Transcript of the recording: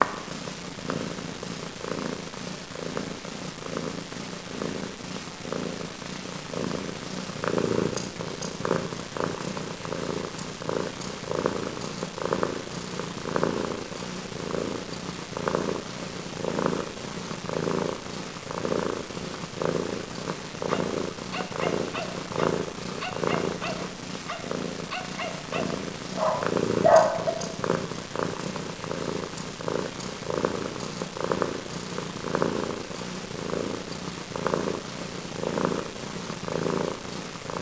(no speech)